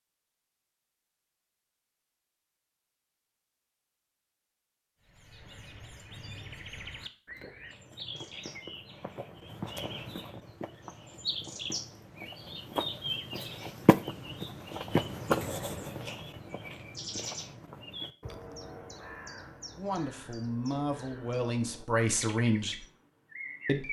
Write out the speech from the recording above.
Wonderful Marvel Whirling Spray syringe.